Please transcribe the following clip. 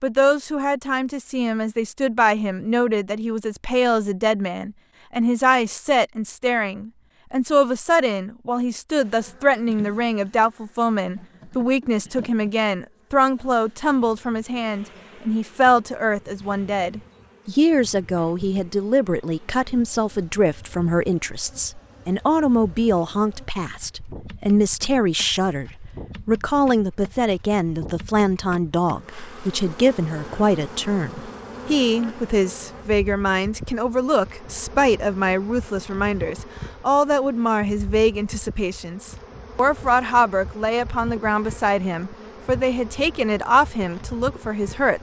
but those who had time to see him as they stood by him noted that he was as pale as a dead man, and his eyes set and staring. And so of a sudden, while he stood thus threatening the ring of doubtful foemen, the weakness took him again, Throngplo tumbled from his hand, and he fell to earth as one dead. Years ago he had deliberately cut himself adrift from her interests. An automobile honked past, and Miss Terry shuddered, recalling the pathetic end of the Flanton dog, which had given her quite a turn. He, with his vaguer mind, can overlook, spite of my ruthless reminders, all that would mar his vague anticipations. Orfrod Hawberk lay upon the ground beside him, for they had taken it off him to look for his hurt